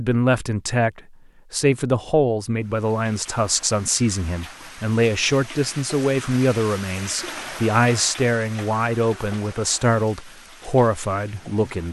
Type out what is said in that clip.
been left intact, save for the holes made by the lion's tusks on seizing him, and lay a short distance away from the other remains, the eyes staring wide open with a startled, horrified look in